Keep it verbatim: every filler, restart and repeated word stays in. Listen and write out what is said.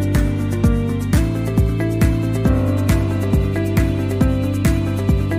(no speech)